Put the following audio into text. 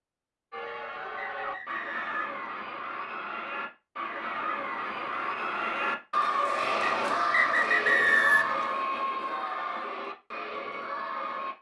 (no speech)